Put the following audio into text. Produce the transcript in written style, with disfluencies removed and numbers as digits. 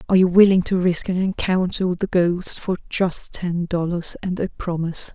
Are you willing to risk an encounter with the ghost for just $10 and a promise?